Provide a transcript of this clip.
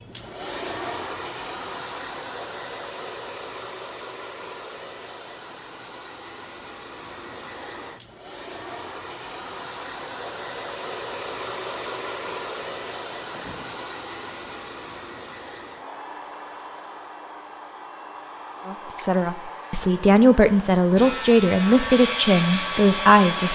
etc. Daniel Burton sat a little straighter and lifted his chin, though his eyes were